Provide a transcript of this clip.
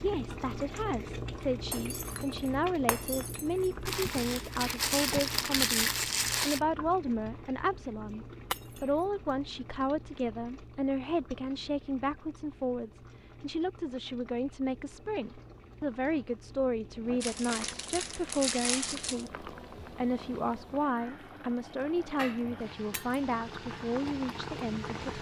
Yes, that it has, said she, and she now related many pretty things out of Holberg's comedy, and about Waldemar and Absalom. But all at once she cowered together, and her head began shaking backwards and forwards, and she looked as if she were going to make a spring. It was a very good story to read at night, just before going to sleep. And if you ask why, I must only tell you that you will find out before you reach the end of the